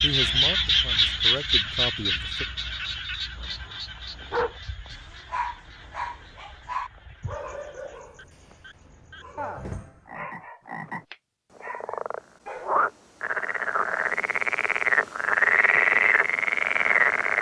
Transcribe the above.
He has marked upon his corrected copy of the